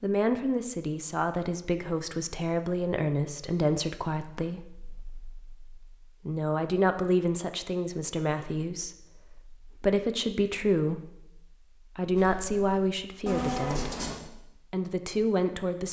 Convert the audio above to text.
The man from the city saw that his big host was terribly in earnest, and answered quietly, "No, I do not believe in such things, Mr. Matthews. But if it should be true, I do not see why we should fear the dead." And the two went toward the